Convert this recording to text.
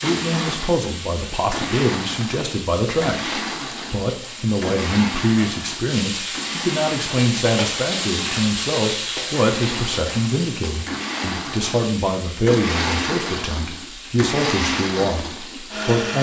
Apeman was puzzled by the possibilities suggested by the track, but, in the light of any previous experience, he could not explain satisfactorily to himself what his perceptions indicated. Disheartened by the failure of the first attempt, the assaulters drew off, but